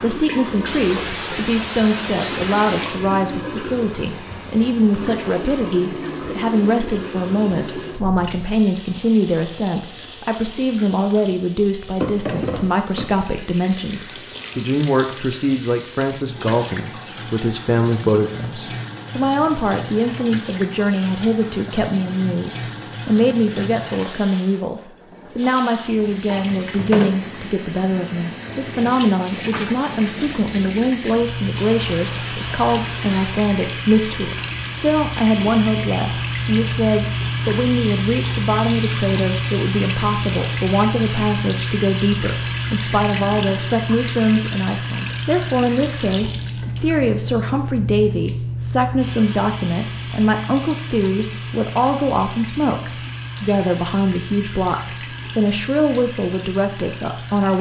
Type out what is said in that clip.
The steepness increased, but these stone steps allowed us to rise with facility, and even with such rapidity, that having rested for a moment, while my companions continued their ascent, I perceived them already reduced by distance to microscopic dimensions. The dream work proceeds like Francis Galton with his family photographs. For my own part, the incidents of the journey had hitherto kept me amused, and made me forgetful of coming evils. But now my fears again were beginning to get the better of me. This phenomenon, which is not unfrequent when the wind blows from the glaciers, is called in Icelandic mistur. Still, I had one hope left, and this was that when we had reached the bottom of the crater, it would be impossible, for want of a passage, to go deeper, in spite of all the Saknussums in Iceland. Therefore, in this case, the theory of Sir Humphrey Davy, Saknussum's document, and my uncle's theories would all go off in smoke, together behind the huge blocks. Then a shrill whistle would direct us on our